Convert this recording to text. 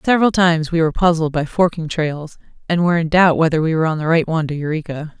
Several times we were puzzled by forking trails, and were in doubt whether we were on the right one to Eureka.